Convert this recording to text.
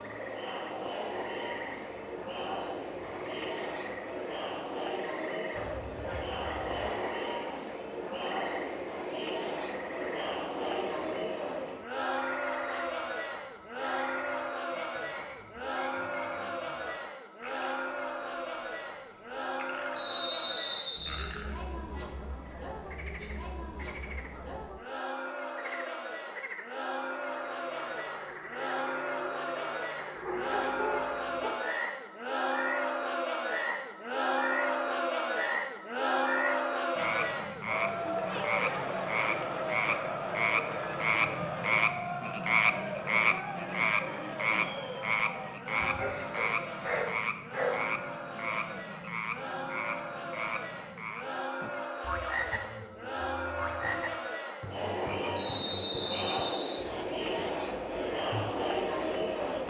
(no speech)